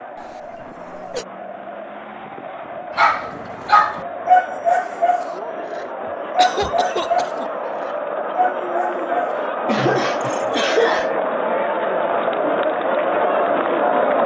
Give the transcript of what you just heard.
(no speech)